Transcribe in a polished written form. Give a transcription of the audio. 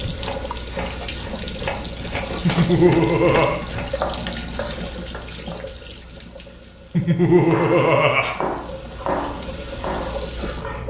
(no speech)